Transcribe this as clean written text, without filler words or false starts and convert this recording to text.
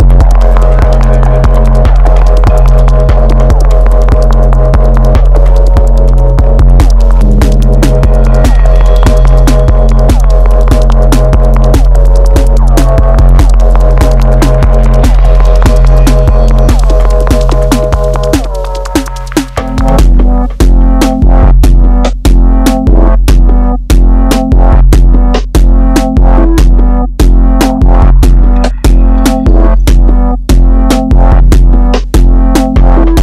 (no speech)